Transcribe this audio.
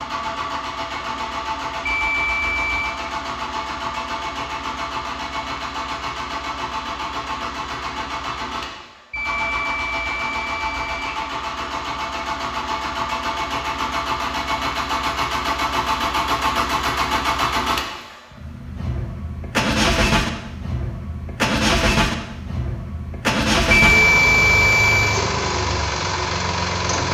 (no speech)